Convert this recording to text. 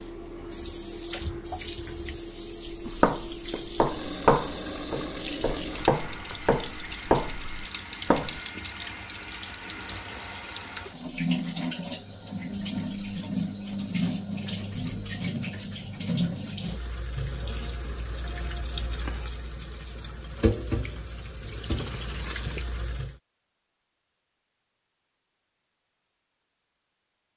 (no speech)